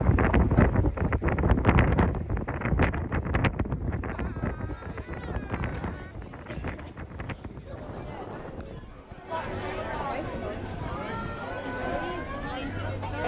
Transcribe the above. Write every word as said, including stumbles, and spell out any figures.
(no speech)